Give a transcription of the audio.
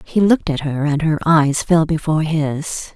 He looked at her and her eyes fell before his.